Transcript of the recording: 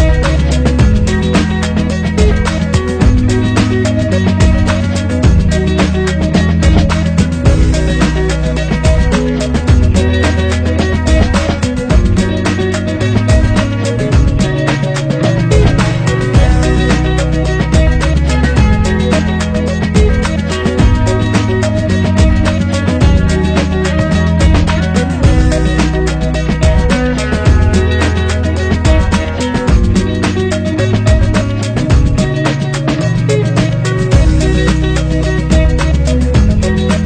(no speech)